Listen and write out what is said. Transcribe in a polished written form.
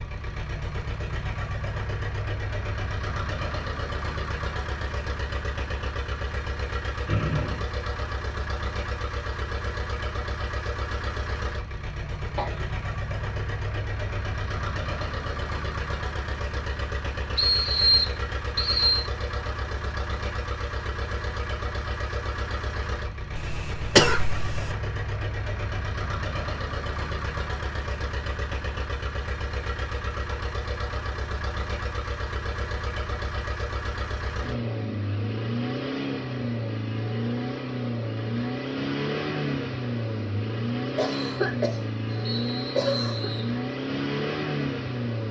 (no speech)